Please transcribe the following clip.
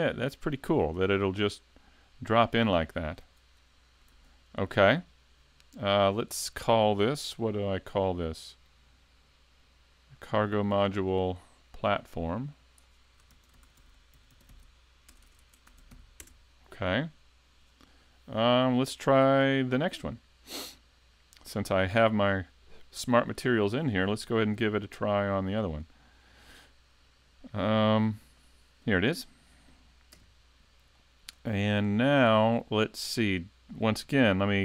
Yeah, that's pretty cool that it'll just drop in like that. Okay. Let's call this, what do I call this? Cargo module platform. Okay. Let's try the next one. Since I have my smart materials in here, let's go ahead and give it a try on the other one. Here it is. And now let's see. Once again, let me